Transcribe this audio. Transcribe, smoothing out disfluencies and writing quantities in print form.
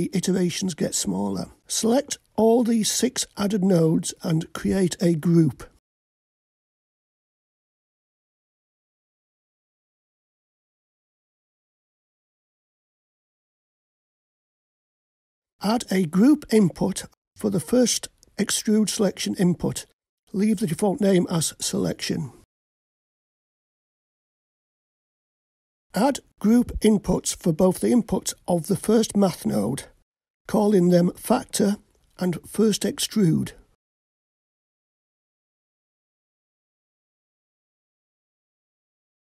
iterations get smaller. Select all these 6 added nodes and create a group. Add a group input for the first extrude selection input. Leave the default name as selection. Add group inputs for both the inputs of the first math node, calling them factor and first extrude.